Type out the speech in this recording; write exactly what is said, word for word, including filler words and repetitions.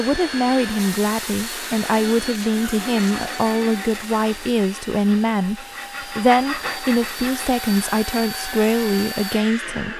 I would have married him gladly, and I would have been to him all a good wife is to any man. Then, in a few seconds, I turned squarely against him.